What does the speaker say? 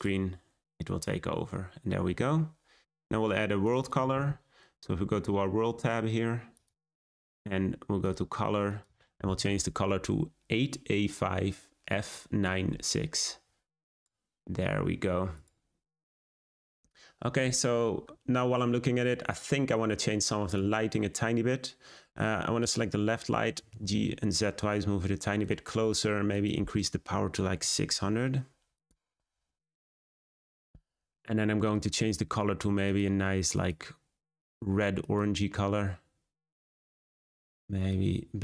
screen, it will take over. And there we go. Now we'll add a world color. So if we go to our world tab here, and we'll go to color, and we'll change the color to 8A5F96. There we go. Okay, so now while I'm looking at it, I think I want to change some of the lighting a tiny bit. I want to select the left light, G and Z twice, move it a tiny bit closer, maybe increase the power to like 600. And then I'm going to change the color to maybe a nice like red orangey color. Maybe